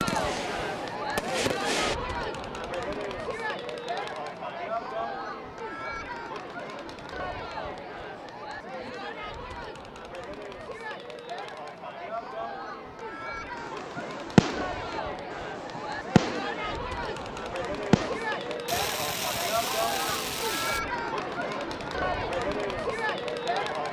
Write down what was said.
(no speech)